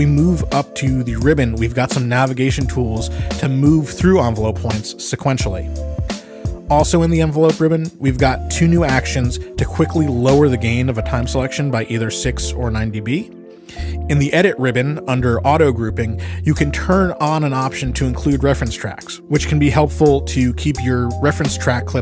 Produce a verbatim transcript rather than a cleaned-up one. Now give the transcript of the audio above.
We move up to the ribbon, we've got some navigation tools to move through envelope points sequentially. Also in the envelope ribbon, we've got two new actions to quickly lower the gain of a time selection by either six or nine D B. In the edit ribbon, under auto grouping, you can turn on an option to include reference tracks, which can be helpful to keep your reference track clip